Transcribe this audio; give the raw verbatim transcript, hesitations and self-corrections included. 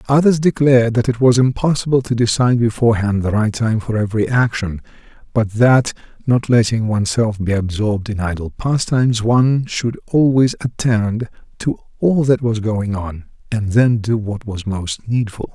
Others declared that it was impossible to decide beforehand the right time for every action, but that, not letting oneself be absorbed in idle pastimes, one should always attend to all that was going on, and then do what was most needful.